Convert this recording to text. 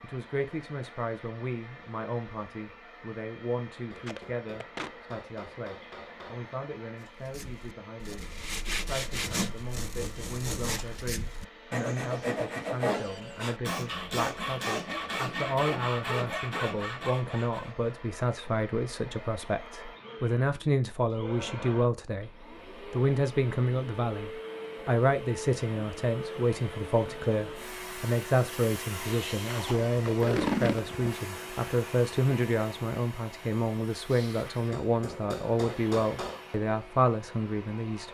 It was greatly to my surprise when we, my own party, with a 1, 2, 3 together, started our sledge, and we found it running fairly easily behind us, slightly among the bits of wind-blown debris, and undoubted bits of sandstone, and a bit of black puddle. After all our harassing trouble, one cannot but be satisfied with such a prospect. With an afternoon to follow, we should do well today. The wind has been coming up the valley. I write this sitting in our tent, waiting for the fog to clear. An exasperating position, as we are in the worst crevassed region. After the first 200 yards, my own party came on with a swing that told me at once that all would be well. They are far less hungry than they used to